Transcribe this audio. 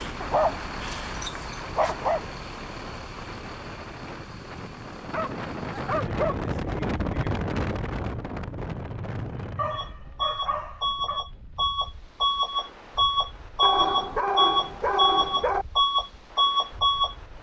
(no speech)